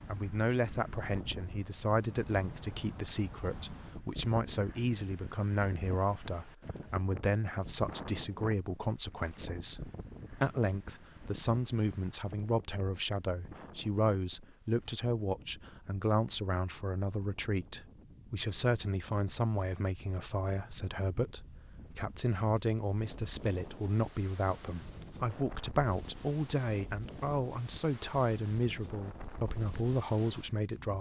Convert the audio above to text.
and with no less apprehension he decided at length to keep the secret, which might so easily become known hereafter, and would then have such disagreeable consequences. At length, the sun's movements having robbed her of shadow, she rose, looked at her watch, and glanced around for another retreat. "We shall certainly find some way of making a fire," said Herbert. "Captain Harding or Mr. Spilett will not be without them. I've walked about all day, and oh, I'm so tired and miserable, stopping up all the holes which made it dry.